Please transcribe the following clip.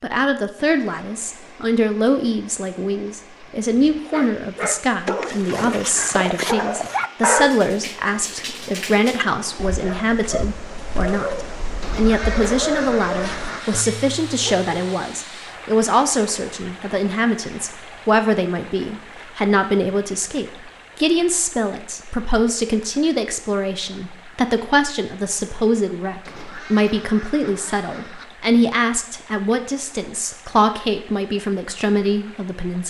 But out of the third lattice, under low eaves like wings, is a new corner of the sky in the other side of things. The settlers asked if Granite House was inhabited or not, and yet the position of the ladder was sufficient to show that it was. It was also certain that the inhabitants, whoever they might be, had not been able to escape. Gideon Spilett proposed to continue the exploration, that the question of the supposed wreck might be completely settled, and he asked at what distance Claw Cape might be from the extremity of the peninsula.